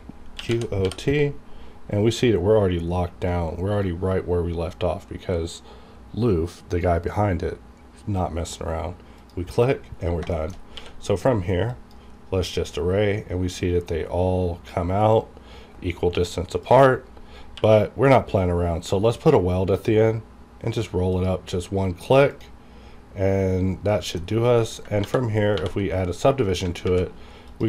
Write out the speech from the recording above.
QOT, and we see that we're already locked down. We're already right where we left off because Loof, the guy behind it, is not messing around. We click and we're done. So from here, let's just array, and we see that they all come out equal distance apart, but we're not playing around. So let's put a weld at the end and just roll it up just one click, and that should do us. And from here, if we add a subdivision to it, we